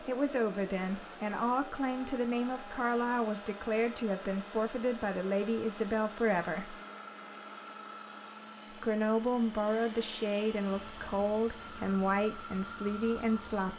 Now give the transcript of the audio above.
It was over then, and all claim to the name of Carlyle was declared to have been forfeited by the Lady Isabel forever. Grenoble borrowed the shade and looked cold and white and sleety and sloppy.